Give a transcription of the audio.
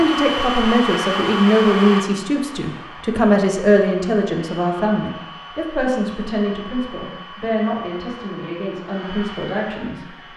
to take proper measures of the ignoble means he stoops to come at his early intelligence of our family. If persons pretending to principle bear not their testimony against unprincipled actions,